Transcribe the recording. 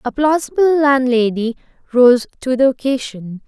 A plausible landlady rose to the occasion.